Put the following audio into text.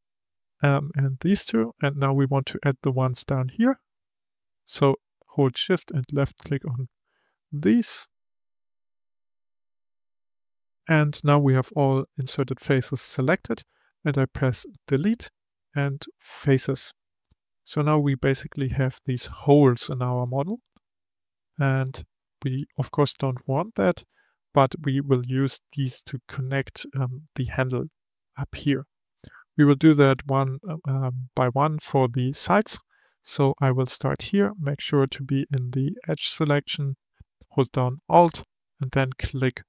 and these two. And now we want to add the ones down here. So hold Shift and left click on these. And now we have all inserted faces selected, and I press delete and faces. So now we basically have these holes in our model, and we of course don't want that, but we will use these to connect the handle up here. We will do that one by one for the sides. So I will start here, make sure to be in the edge selection, hold down Alt, and then click